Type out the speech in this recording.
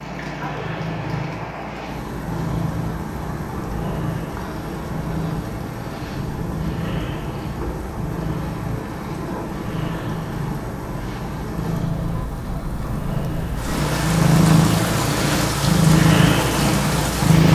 (no speech)